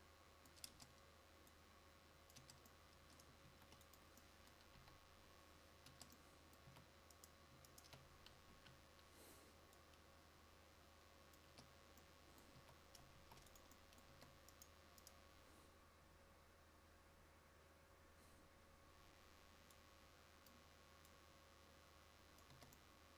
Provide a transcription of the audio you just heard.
(no speech)